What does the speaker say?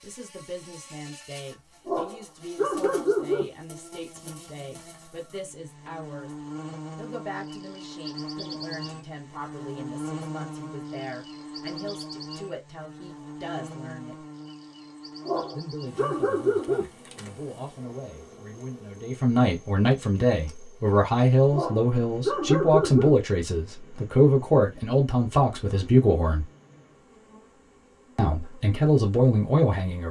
This is the businessman's day. It used to be the soldier's day and the statesman's day, but this is ours. He'll go back to the machine. He couldn't learn to tend properly in the 6 months he was there, and he'll stick to it till he does learn it. Then Billy jumped on the back, and the bull off and away, where he wouldn't know day from night, or night from day. Over high hills, low hills, sheep walks and bullock traces, the Cove of Court, and old Tom Fox with his bugle horn. And kettles of boiling oil hanging